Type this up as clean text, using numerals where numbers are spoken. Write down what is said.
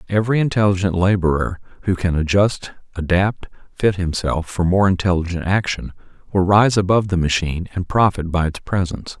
Every intelligent laborer who can adjust, adapt, fit himself for more intelligent action will rise above the machine and profit by its presence.